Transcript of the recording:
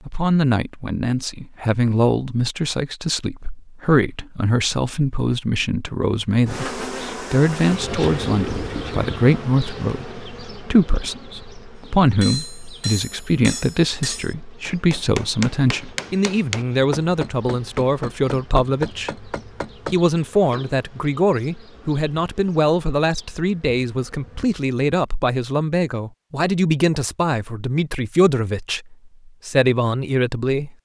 upon the night when Nancy, having lulled Mr. Sikes to sleep, hurried on her self-imposed mission to Rosemaylie, there advanced towards London by the Great North Road 2 persons, upon whom it is expedient that this history should bestow some attention. In the evening there was another trouble in store for Fyodor Pavlovitch. He was informed that Grigori, who had not been well for the last 3 days, was completely laid up by his lumbago. "Why did you begin to spy for Dmitri Fyodorovitch?" said Ivan irritably.